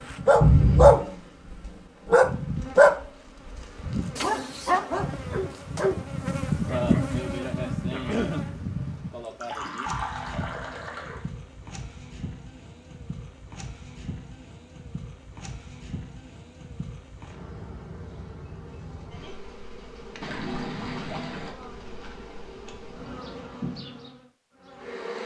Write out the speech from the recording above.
(no speech)